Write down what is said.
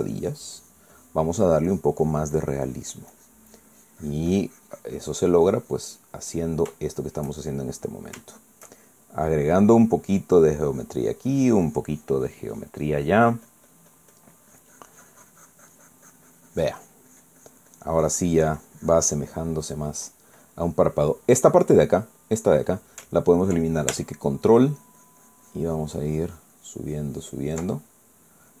días, vamos a darle un poco más de realismo. Y eso se logra pues haciendo esto que estamos haciendo en este momento. Agregando un poquito de geometría aquí, un poquito de geometría allá. Vea, ahora sí ya va asemejándose más a un párpado. Esta parte de acá, esta de acá, la podemos eliminar. Así que control y vamos a ir subiendo, subiendo.